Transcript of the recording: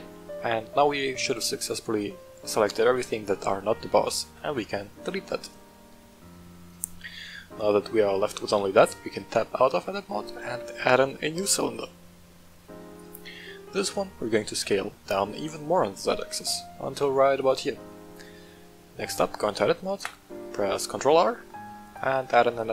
And now we should have successfully selected everything that are not the boss, and we can delete that. Now that we are left with only that, we can tap out of edit mode and add in a new cylinder. This one we're going to scale down even more on the Z-axis, until right about here. Next up, go into edit mode, press Ctrl R, and add in an